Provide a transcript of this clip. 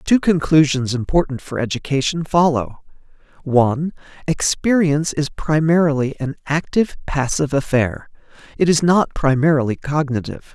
Two conclusions important for education follow. 1. Experience is primarily an active-passive affair. It is not primarily cognitive.